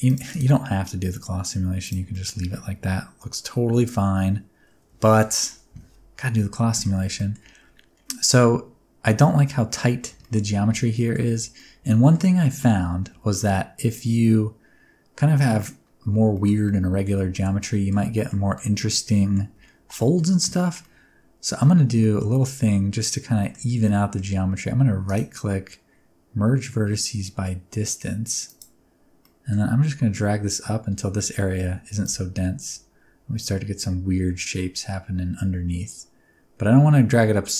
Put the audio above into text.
you don't have to do the claw simulation. You can just leave it like that. Looks totally fine, but gotta do the claw simulation. So I don't like how tight the geometry here is. And one thing I found was that if you kind of have more weird and irregular geometry, you might get more interesting folds and stuff. So I'm gonna do a little thing just to kind of even out the geometry. I'm gonna right click, merge vertices by distance. And then I'm just going to drag this up until this area isn't so dense. We start to get some weird shapes happening underneath. But I don't want to drag it up